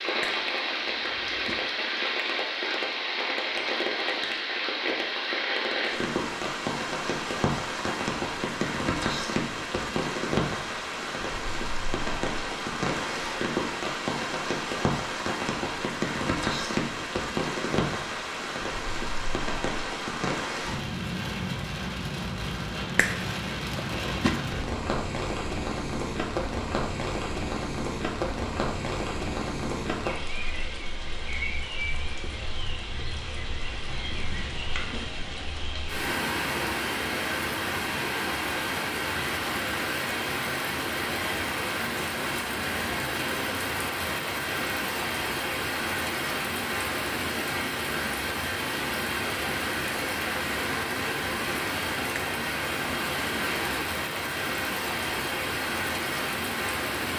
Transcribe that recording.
(no speech)